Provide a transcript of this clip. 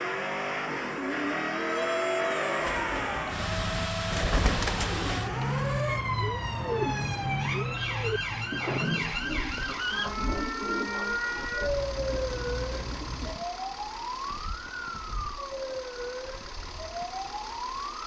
(no speech)